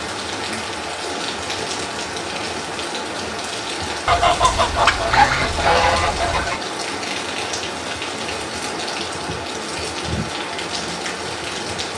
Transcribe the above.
(no speech)